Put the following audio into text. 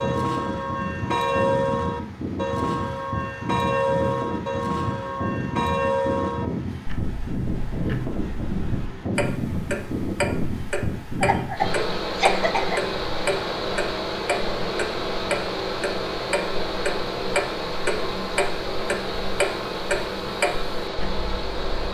(no speech)